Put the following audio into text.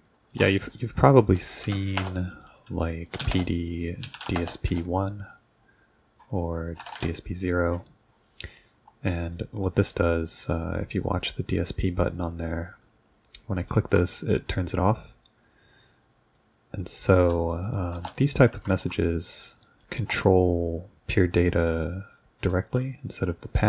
Yeah, you've probably seen like PD DSP1 or DSP0. And what this does, if you watch the DSP button on there, when I click this, it turns it off. And so these type of messages control peer data directly instead of the path.